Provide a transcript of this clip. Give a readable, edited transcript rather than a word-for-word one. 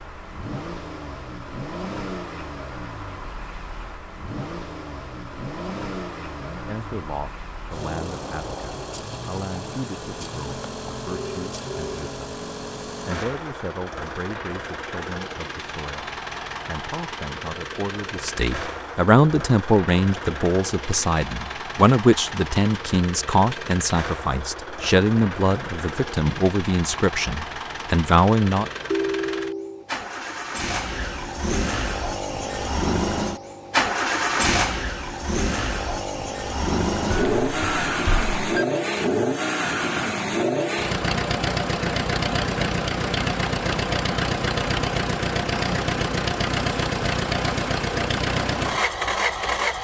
As they walked, the land of Africa, a land suited for people of virtue and wisdom. And there were settled a great race of children of the soil, and taught them how to order the state. Around the temple ranged the bulls of Poseidon, one of which the 10 kings caught and sacrificed, shedding the blood of the victim over the inscription, and vowing not